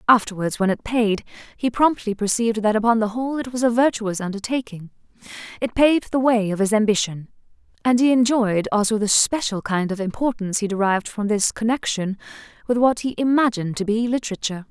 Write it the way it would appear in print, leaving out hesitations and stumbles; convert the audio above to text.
Afterwards, when it paid, he promptly perceived that upon the whole it was a virtuous undertaking. It paved the way of his ambition, and he enjoyed also the special kind of importance he derived from this connection with what he imagined to be literature.